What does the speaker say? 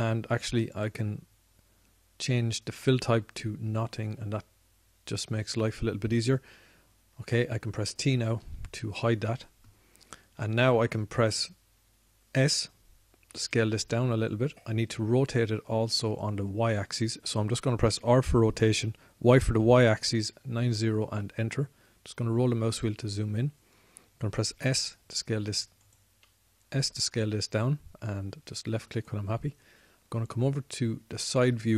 And actually I can change the fill type to nothing, and that just makes life a little bit easier. Okay, I can press T now to hide that. And now I can press S to scale this down a little bit. I need to rotate it also on the y-axis. So I'm just going to press R for rotation, Y for the y-axis, 90 and enter. Just going to roll the mouse wheel to zoom in. I'm going to press S to scale this down, and just left click when I'm happy. I'm going to come over to the side view